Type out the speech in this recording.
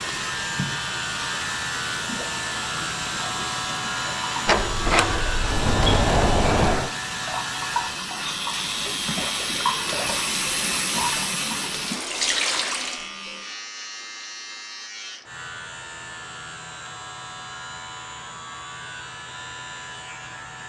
(no speech)